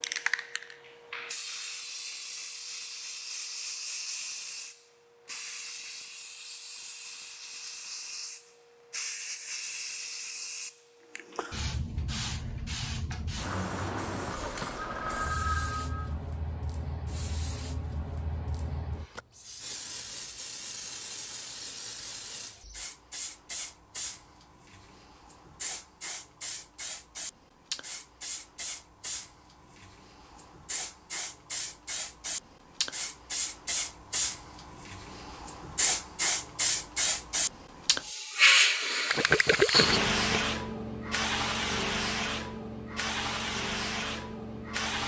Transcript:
(no speech)